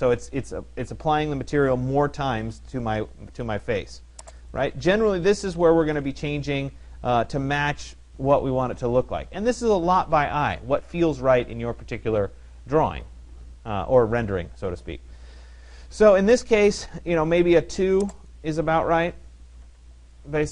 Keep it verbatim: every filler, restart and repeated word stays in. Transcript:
So it's it's a, it's applying the material more times to my to my face, right? Generally, this is where we're going to be changing uh, to match what we want it to look like. And this is a lot by eye, what feels right in your particular drawing uh, or rendering, so to speak. So in this case, you know, maybe a two is about right. Basically